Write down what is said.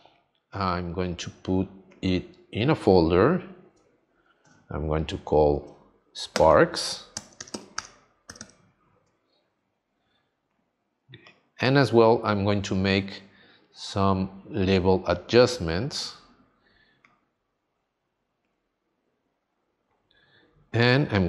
I'm going to put it in a folder. I'm going to call Sparks. And as well, I'm going to make some level adjustments. And I'm